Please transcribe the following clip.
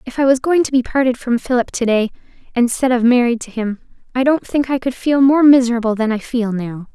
If I was going to be parted from Philip today, instead of married to him, I don't think I could feel more miserable than I feel now.